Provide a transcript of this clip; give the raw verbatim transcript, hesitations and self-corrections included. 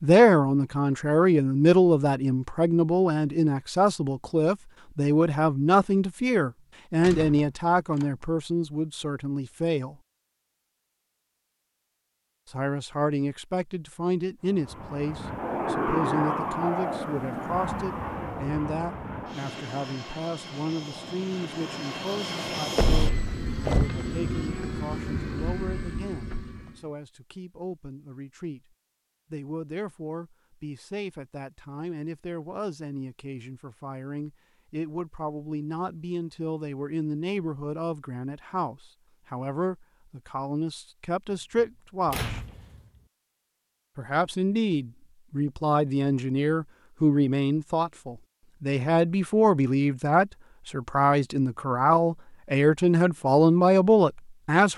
There, on the contrary, in the middle of that impregnable and inaccessible cliff, they would have nothing to fear, and any attack on their persons would certainly fail. Cyrus Harding expected to find it in its place, supposing that the convicts would have crossed it, and that, after having passed one of the streams which enclosed the plateau, they would have taken the precaution to lower it again, so as to keep open a retreat. They would, therefore, be safe at that time, and if there was any occasion for firing, it would probably not be until they were in the neighborhood of Granite House. However, the colonists kept a strict watch. "Perhaps, indeed," replied the engineer, who remained thoughtful. They had before believed that, surprised in the corral, Ayrton had fallen by a bullet. As